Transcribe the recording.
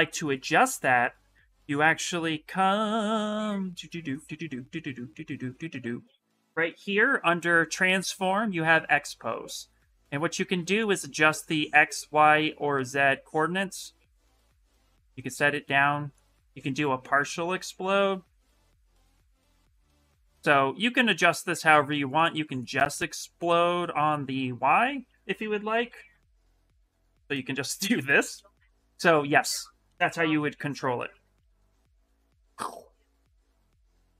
like to adjust that, you actually come right here under transform, you have X pose. And what you can do is adjust the X, Y, or Z coordinates. You can set it down. You can do a partial explode. So you can adjust this however you want. You can just explode on the Y if you would like. So you can just do this. So yes, that's how you would control it.